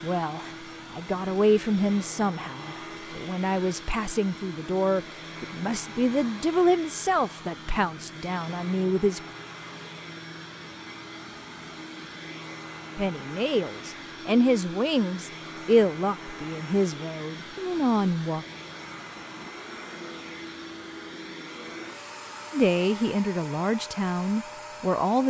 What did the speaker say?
Well, I got away from him somehow, but when I was passing through the door, it must be the divil himself that pounced down on me with his penny nails and his wings, ill luck being his road. On one day he entered a large town where all the